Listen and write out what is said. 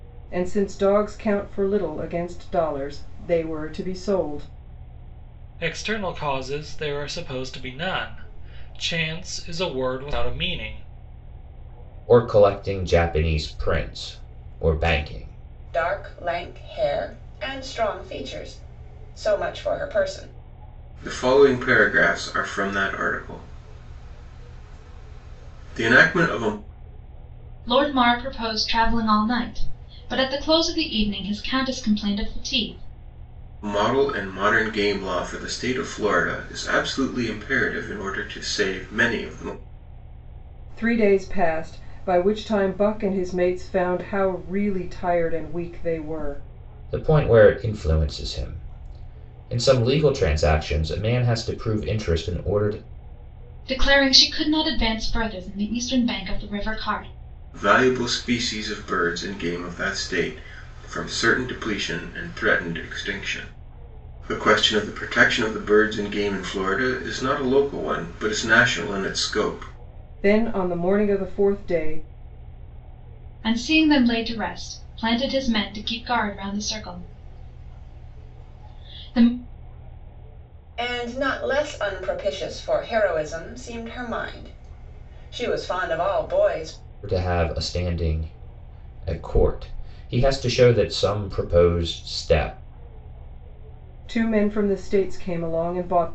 and since dogs count for little against dollars, they were to be sold. External causes there are supposed to be none. Chance is a word without a meaning. Or collecting Japanese prints, or banking. Dark, lank hair, and strong features. So much for her person. The following paragraphs are from that article. The enactment of a... Lord Mar proposed travelling all night, but at the close of the evening his Countess complained of fatigue. Model and modern game law for the state of Florida is absolutely imperative in order to save many of them. 3 days passed, by which time Buck and his mates found how really tired and weak they were. The point where it influences him. In some legal transactions, a man has to prove interest in order to... Declaring she could not advance further than the eastern bank of the River Cart. Valuable species of birds and game of that state, from certain depletion and threatened extinction. The question of the protection of the birds and game in Florida is not a local one, but is national in its scope. Then, on the morning of the 4th day, and seeing them laid to rest, planted his men to keep guard round the circle. And not less unpropitious for heroism seemed her mind. She was fond of all boys. To have a standing at court, he has to show that some proposed step. 2 men from the States came along and bought